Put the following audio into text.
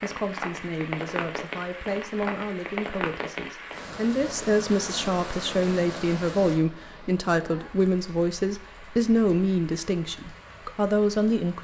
Miss Constant's name deserves a high place among our living poetesses, and this, as Mrs. Sharp has shown lately in her volume entitled Women's Voices, is no mean distinction. Are those on the